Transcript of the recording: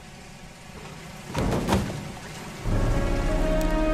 (no speech)